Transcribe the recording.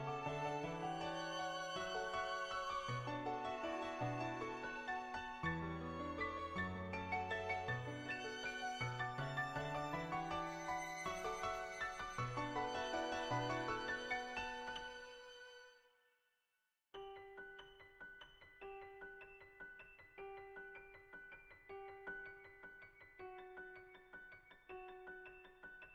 (no speech)